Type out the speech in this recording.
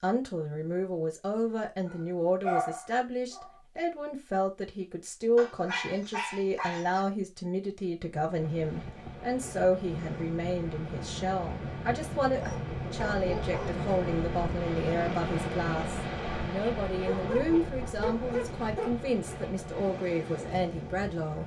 Until the removal was over and the new order was established, Edwin felt that he could still conscientiously allow his timidity to govern him, and so he had remained in his shell. I just wanted... Charlie objected, holding the bottle in the air above his glass. Nobody in the room, for example, was quite convinced that Mr. Orgreave was anti-Bradlaugh.